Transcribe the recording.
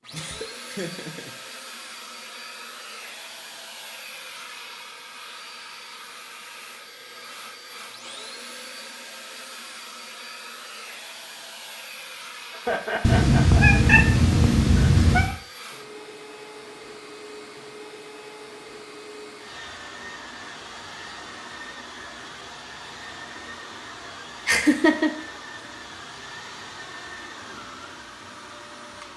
(no speech)